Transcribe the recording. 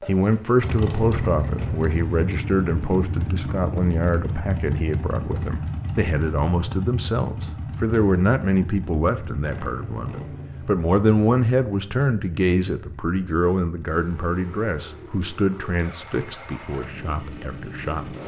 He went first to the post office, where he registered and posted to Scotland Yard a packet he had brought with him. They had it almost to themselves, for there were not many people left in that part of London. But more than one head was turned to gaze at the pretty girl in the garden-party dress, who stood transfixed before shop after shop.